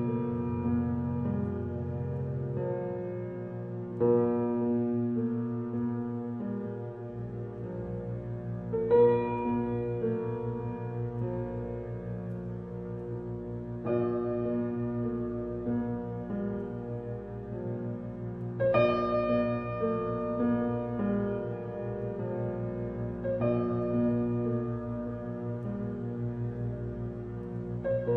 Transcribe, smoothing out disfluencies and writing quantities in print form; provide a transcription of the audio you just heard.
(no speech)